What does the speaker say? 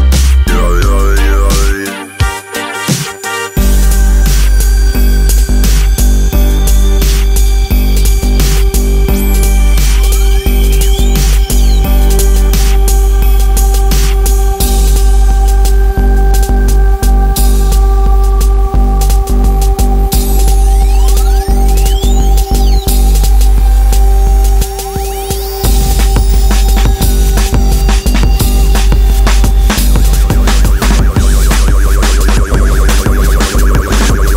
(no speech)